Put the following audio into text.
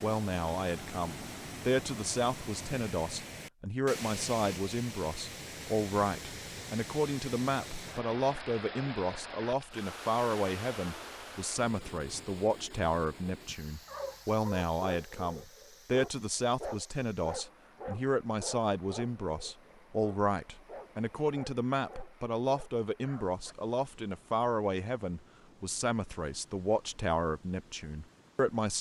Well now, I had come. There to the south was Tenedos, and here at my side was Imbros. All right, and according to the map, but aloft over Imbros, aloft in a faraway heaven, was Samothrace, the watchtower of Neptune. Well now, I had come. There to the south was Tenedos, and here at my side was Imbros. All right, and according to the map, but aloft over Imbros, aloft in a faraway heaven, was Samothrace, the watchtower of Neptune. Here at my